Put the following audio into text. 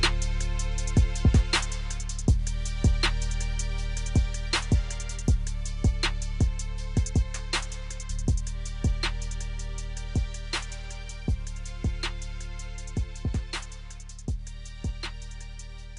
(no speech)